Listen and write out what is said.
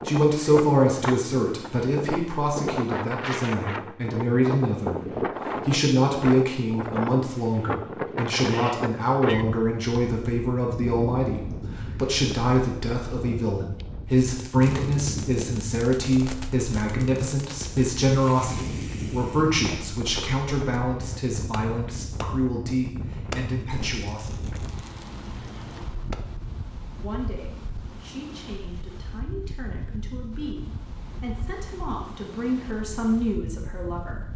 She went so far as to assert that if he prosecuted that design and married another, he should not be a king a month longer, and should not an hour longer enjoy the favor of the Almighty, but should die the death of a villain. His frankness, his sincerity, his magnificence, his generosity were virtues which counterbalanced his violence, cruelty, and impetuosity. One day, she changed a tiny turnip into a bee and sent him off to bring her some news of her lover.